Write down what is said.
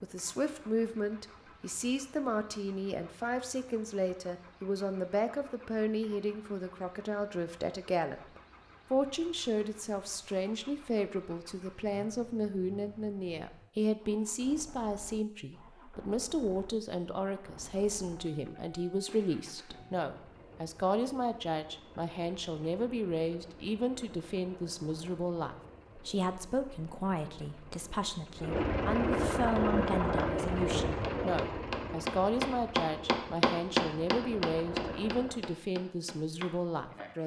With a swift movement, he seized the martini, and 5 seconds later he was on the back of the pony heading for the Crocodile Drift at a gallop. Fortune showed itself strangely favorable to the plans of Nahoon and Nanea. He had been seized by a sentry, but Mr. Waters and Oricus hastened to him, and he was released. No, as God is my judge, my hand shall never be raised, even to defend this miserable life. She had spoken quietly, dispassionately, and with firm, unbending resolution. No, as God is my judge, my hand shall never be raised, even to defend this miserable life.